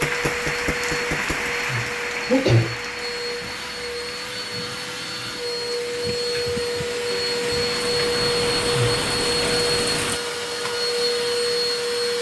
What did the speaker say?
(no speech)